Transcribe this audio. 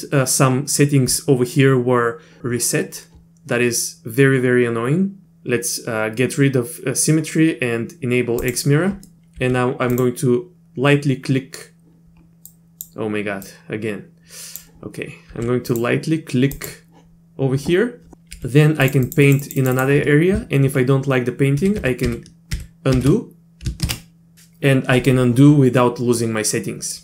some settings over here were reset. That is very, very annoying. Let's get rid of symmetry and enable X mirror. And now I'm going to lightly click. Oh my God, again. Okay, I'm going to lightly click over here. Then I can paint in another area. And if I don't like the painting, I can undo. And I can undo without losing my settings.